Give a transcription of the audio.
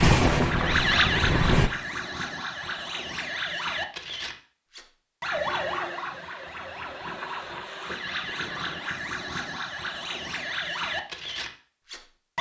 (no speech)